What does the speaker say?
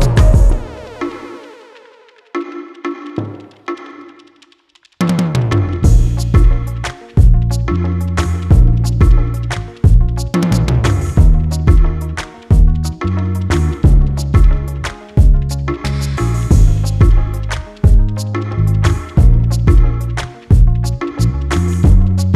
(no speech)